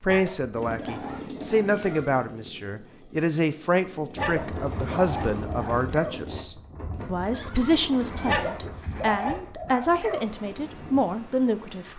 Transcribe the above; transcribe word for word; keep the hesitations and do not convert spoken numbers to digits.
"Pray," said the lacquey, "say nothing about it, monsieur. It is a frightful trick of the husband of our duchess." Otherwise the position was pleasant, and, as I have intimated, more than lucrative.